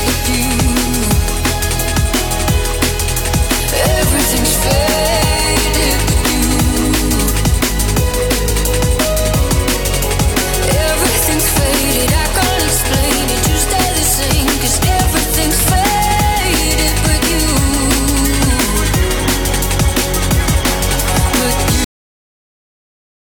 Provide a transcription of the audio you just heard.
(no speech)